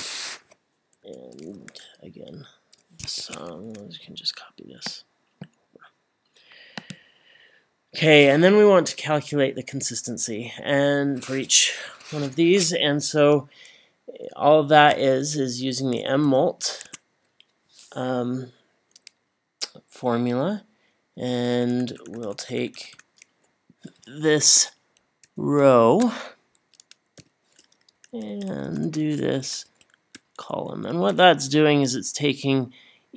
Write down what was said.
And again, song, you can just copy this. Okay, and then we want to calculate the consistency and for each one of these, and so all that is using the mmult formula, and we'll take this row and do this column. And what that's doing is it's taking